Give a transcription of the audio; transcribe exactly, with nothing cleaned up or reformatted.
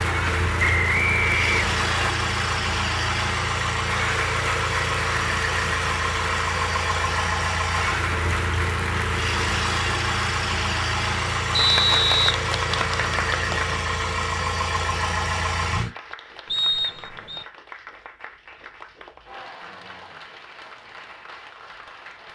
(no speech)